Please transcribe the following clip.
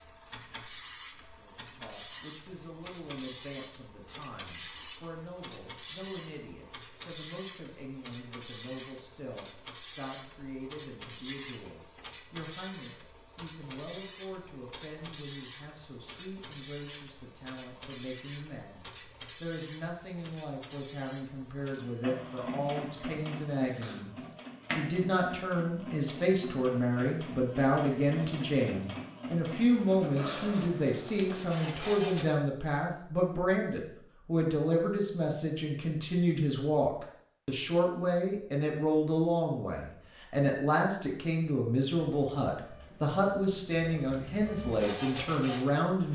which was a little in advance of the time. For a noble, though an idiot, for the most of England was a noble still, God created and to be adored. Your Highness, you can well afford to offend when you have so sweet and gracious a talent for making amends. There is nothing in life worth having compared with it for all its pains and agonies. He did not turn his face toward Mary, but bowed again to Jane. In a few moments whom did they see coming toward them down the path but Brandon, who had delivered his message and continued his walk. A short way, and it rolled a long way, and at last it came to a miserable hut. The hut was standing on hen's legs and turning round and